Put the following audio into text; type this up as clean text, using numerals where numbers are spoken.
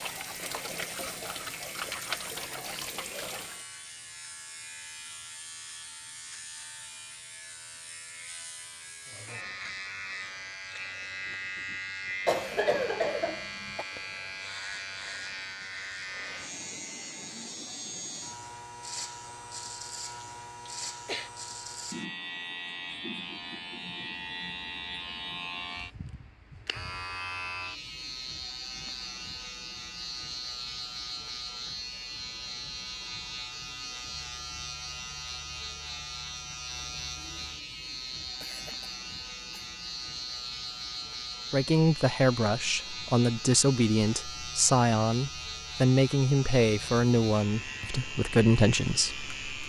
Raking the hairbrush on the disobedient scion, then making him pay for a new one with good intentions.